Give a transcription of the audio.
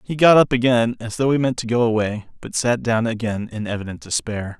He got up again, as though he meant to go away, but sat down again in evident despair.